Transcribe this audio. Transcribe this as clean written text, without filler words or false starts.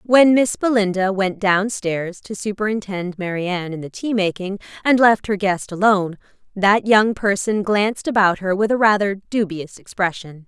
When Miss Belinda went downstairs to superintend Marianne in the tea-making and left her guest alone, that young person glanced about her with a rather dubious expression.